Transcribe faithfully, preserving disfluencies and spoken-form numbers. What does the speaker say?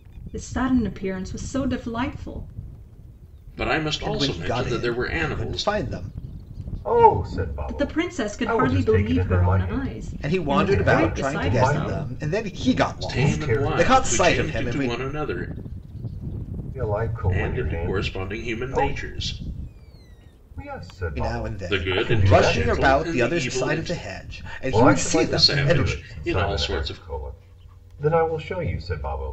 His sudden appearance was so delightful. But I must and also mention that there were animals. Find them. Oh, said Bobble. But the princess could hardly believe her own eyes. And he wandered and about trying to get to them, and then he got lost. They caught sight of him and we... one another. Like cool and into corresponding human right. natures. Yes, said now and then, the good and rushing about the, the other side of the hedge, and well, he would see them and in all sorts of color. Then I will show you, said Bobble.